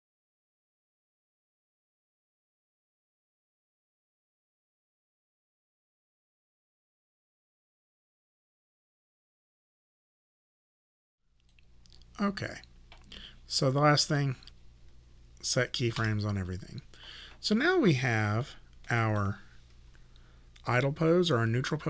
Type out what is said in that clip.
Okay, so the last thing, set keyframes on everything. So now we have our idle pose or our neutral pose.